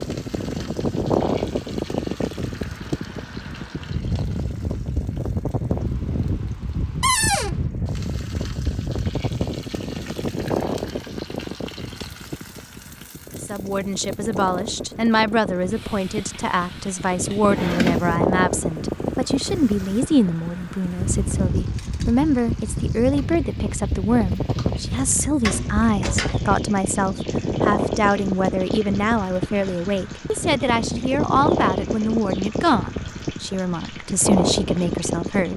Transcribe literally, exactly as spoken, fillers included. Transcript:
Subwardenship is abolished, and my brother is appointed to act as vice warden whenever I am absent. But you shouldn't be lazy in the morning, Bruno, said Sylvie. Remember, it's the early bird that picks up the worm. She has Sylvie's eyes, I thought to myself, half doubting whether even now I were fairly awake. He said that I should hear all about it when the warden had gone, she remarked, as soon as she could make herself heard.